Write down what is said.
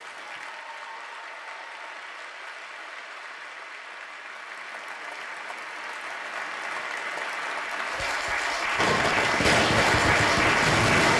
(no speech)